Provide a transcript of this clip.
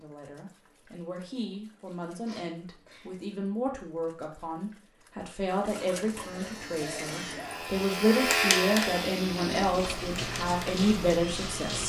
the letter, and where he, for months on end, with even more to work upon, had failed at every turn to trace her, there was little fear that anyone else would have any better success.